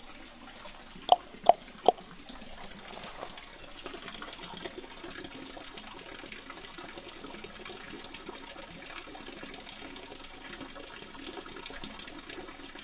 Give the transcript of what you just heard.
(no speech)